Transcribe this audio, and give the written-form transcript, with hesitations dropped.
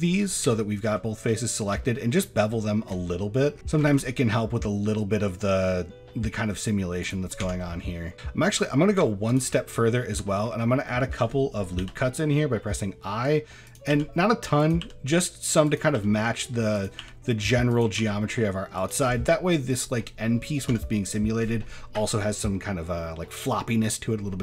these so that we've got both faces selected and just bevel them a little bit. Sometimes it can help with a little bit of the kind of simulation that's going on here. I'm going to go one step further as well, and I'm going to add a couple of loop cuts in here by pressing I, and not a ton, just some to kind of match the general geometry of our outside. That way this like end piece, when it's being simulated, also has some kind of like floppiness to it, a little bit